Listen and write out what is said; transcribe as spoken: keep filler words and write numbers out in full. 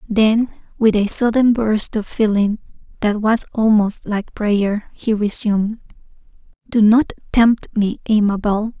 Then, with a sudden burst of feeling that was almost like prayer, he resumed, "Do not tempt me, Amabel.